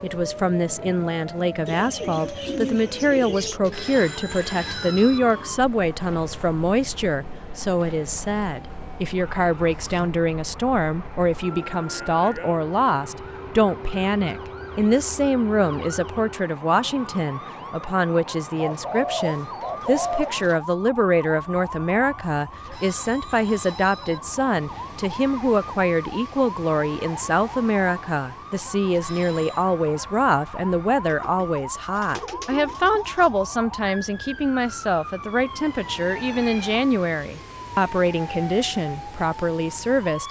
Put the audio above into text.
It was from this inland lake of asphalt that the material was procured to protect the New York subway tunnels from moisture, so it is said. If your car breaks down during a storm, or if you become stalled or lost, don't panic. In this same room is a portrait of Washington, upon which is the inscription, "This picture of the liberator of North America is sent by his adopted son to him who acquired equal glory in South America. The sea is nearly always rough and the weather always hot. I have found trouble sometimes in keeping myself at the right temperature even in January." Operating condition, properly serviced,